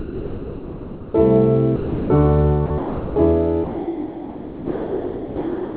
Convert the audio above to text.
(no speech)